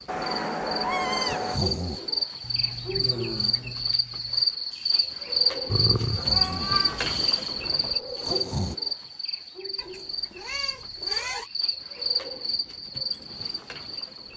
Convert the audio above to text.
(no speech)